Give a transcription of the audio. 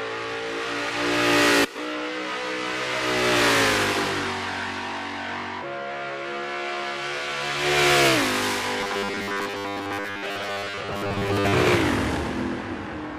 (no speech)